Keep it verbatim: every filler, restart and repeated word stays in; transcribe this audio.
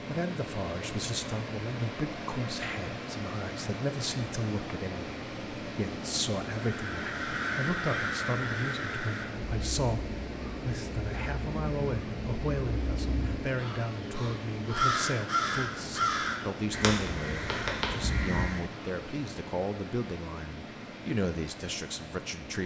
Madame Defarge was just startled out of Bidco's heads and eyes had never seemed to look at anything, yet saw everything there. I looked up in startled amusement when I saw, less than a half a mile away, a whaling vessel bearing down toward me with her sail full set. Southeast London Way, just beyond what they're pleased to call the Building Line. You know these districts of Richard Tree